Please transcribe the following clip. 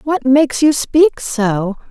What makes you speak so?